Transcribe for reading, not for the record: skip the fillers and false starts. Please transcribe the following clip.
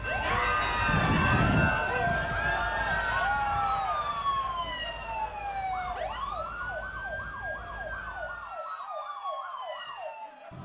(no speech)